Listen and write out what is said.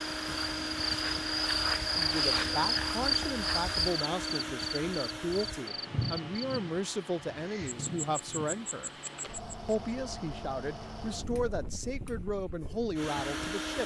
Partial implacable masters restrain their cruelty, and we are merciful to enemies who have surrendered. Hopius, he shouted, restore that sacred robe and holy rattle to the ship